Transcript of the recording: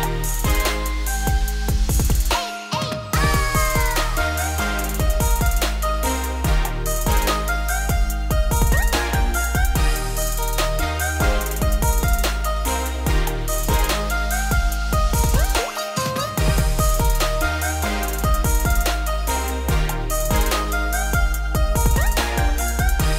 (no speech)